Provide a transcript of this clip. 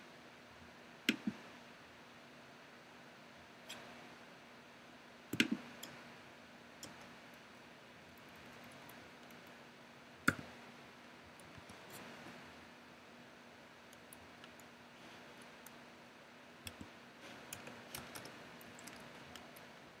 (no speech)